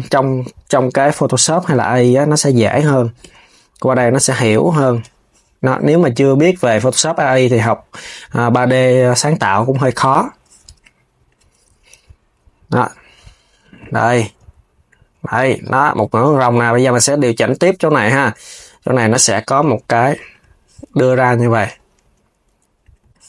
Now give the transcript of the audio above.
trong cái Photoshop hay là AI á, nó sẽ dễ hơn. Qua đây nó sẽ hiểu hơn. Nếu mà chưa biết về Photoshop AI thì học 3D sáng tạo cũng hơi khó. Đó. Đây, đó, một con rồng nào. Bây giờ mình sẽ điều chỉnh tiếp chỗ này ha. Chỗ này nó sẽ có một cái đưa ra như vậy.